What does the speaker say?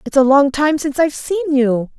It's a long time since I've seen you.